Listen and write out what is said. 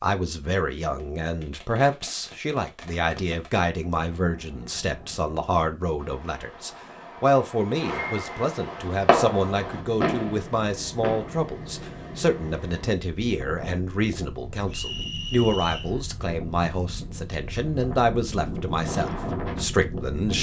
I was very young, and perhaps she liked the idea of guiding my virgin steps on the hard road of letters, while for me it was pleasant to have someone I could go to with my small troubles, certain of an attentive ear and reasonable counsel. New arrivals claimed my host's attention, and I was left to myself. Strickland